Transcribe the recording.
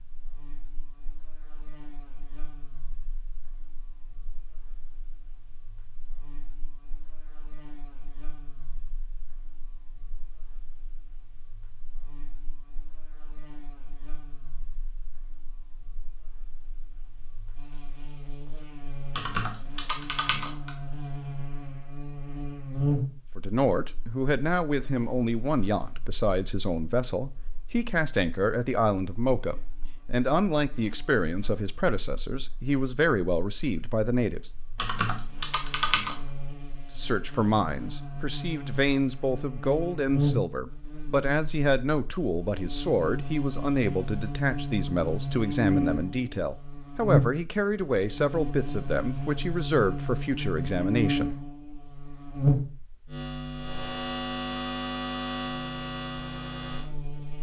For de Noort, who had now with him only one yacht besides his own vessel, he cast anchor at the island of Mocha, and unlike the experience of his predecessors, he was very well received by the natives. Search for mines, perceived veins both of gold and silver, but as he had no tool but his sword, he was unable to detach these metals to examine them in detail. However, he carried away several bits of them, which he reserved for future examination.